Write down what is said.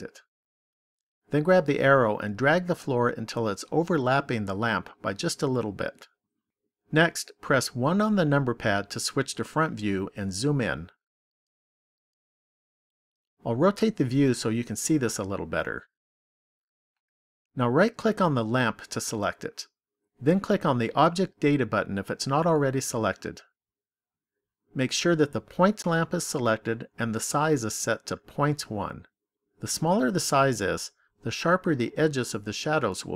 select it. Then grab the arrow and drag the floor until it's overlapping the lamp by just a little bit. Next, press 1 on the number pad to switch to front view and zoom in. I'll rotate the view so you can see this a little better. Now right-click on the lamp to select it. Then click on the Object Data button if it's not already selected. Make sure that the point lamp is selected and the size is set to 0.1. The smaller the size is, the sharper the edges of the shadows will